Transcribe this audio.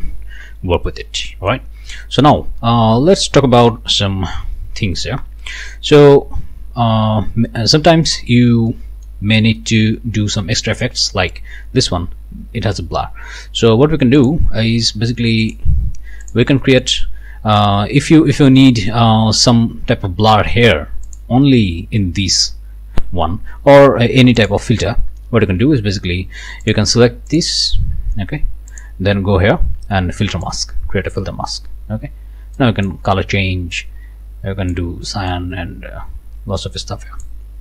work with it. All right, so now let's talk about some things here. So sometimes you may need to do some extra effects, like this one, it has a blur. So what we can do is basically we can create if you need some type of blur here only in this one, or any type of filter, what you can do is basically you can select this, okay, then go here and filter mask, create a filter mask. Okay, now you can color change, you can do cyan and lots of stuff here.